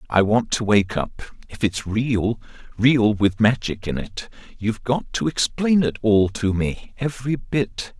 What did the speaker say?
I want to wake up. If it's real, real with magic in it, you've got to explain it all to me, every bit.